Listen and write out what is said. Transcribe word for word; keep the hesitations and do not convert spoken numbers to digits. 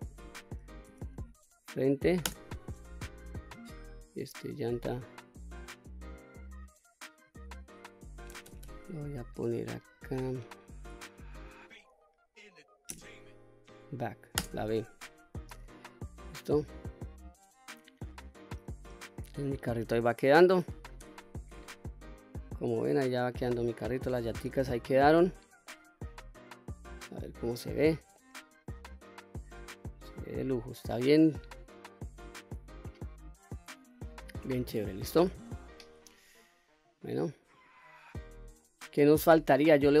frente, este llanta, lo voy a poner acá, back, la B, listo. Entonces mi carrito ahí va quedando, como ven ahí ya va quedando mi carrito, las llanticas ahí quedaron, a ver cómo se ve, se ve de lujo, está bien, bien chévere, listo. Bueno, ¿qué nos faltaría? Yo le